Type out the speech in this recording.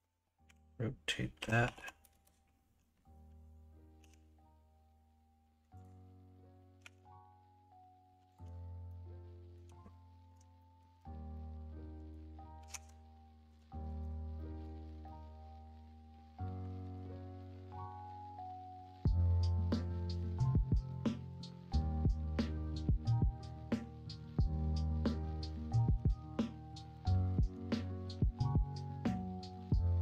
Rotate that.